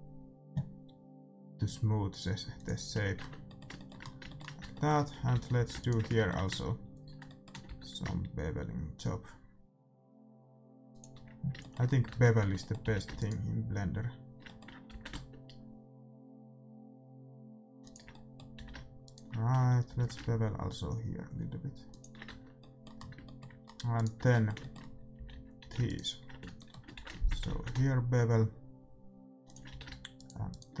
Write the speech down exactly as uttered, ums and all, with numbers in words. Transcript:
to smooth this, this shape like that. And let's do here also some beveling job. I think bevel is the best thing in Blender. Right, let's bevel also here a little bit. And then these. So here bevel, and